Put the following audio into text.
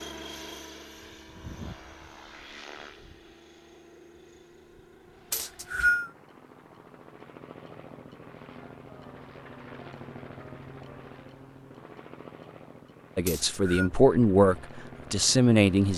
For the important work of disseminating his